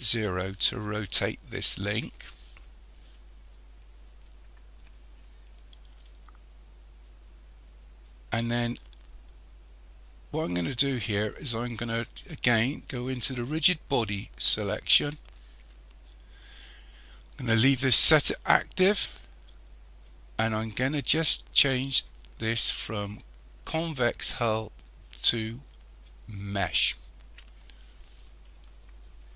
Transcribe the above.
0 to rotate this link. And then what I'm going to do here is I'm going to again go into the rigid body selection. I'm going to leave this set to active, and I'm going to just change this from convex hull to mesh.